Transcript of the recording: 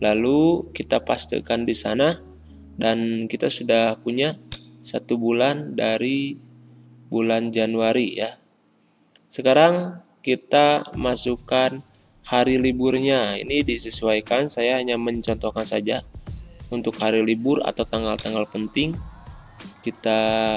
Lalu kita pastekan di sana dan kita sudah punya 1 bulan dari bulan Januari ya. Sekarang kita masukkan hari liburnya. Ini disesuaikan, saya hanya mencontohkan saja. Untuk hari libur atau tanggal-tanggal penting kita